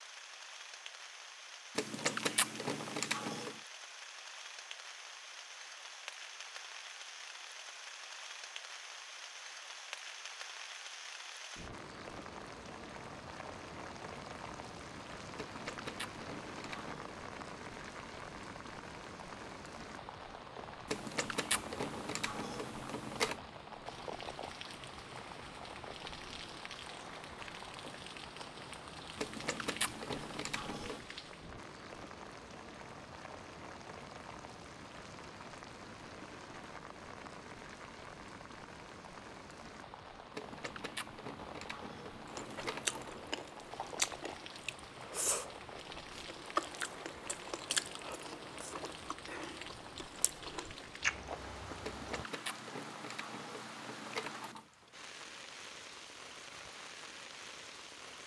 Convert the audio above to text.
(no speech)